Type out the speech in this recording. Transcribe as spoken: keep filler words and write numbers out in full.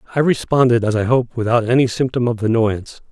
I responded, as I hope, without any symptom of annoyance.